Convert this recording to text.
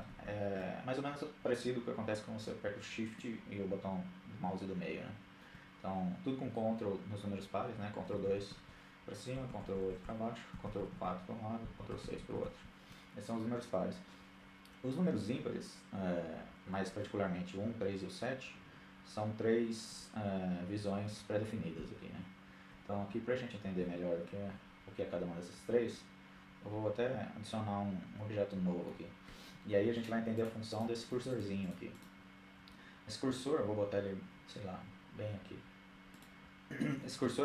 É mais ou menos parecido com o que acontece quando você aperta o Shift e o botão do mouse do meio, né? Então, tudo com Ctrl nos números pares, né? Ctrl 2 para cima, Ctrl 8 para baixo, Ctrl 4 para um lado, Ctrl 6 para o outro. Esses são os números pares. Os números ímpares, mais particularmente o 1, 3 e o 7, são 3 visões pré-definidas aqui, né? Então, aqui para a gente entender melhor o que é cada uma dessas 3, eu vou até adicionar um objeto novo aqui. E aí a gente vai entender a função desse cursorzinho aqui. Esse cursor, eu vou botar ele, sei lá, bem aqui. Esse cursor